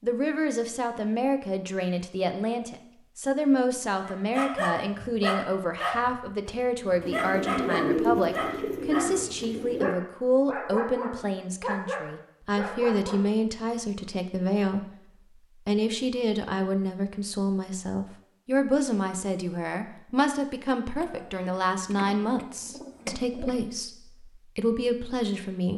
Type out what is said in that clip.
The rivers of South America drain into the Atlantic. Southernmost South America, including over half of the territory of the Argentine Republic, consists chiefly of a cool, open plains country. I fear that you may entice her to take the veil, and if she did, I would never console myself. Your bosom, I said to her, must have become perfect during the last 9 months. To take place. It will be a pleasure for me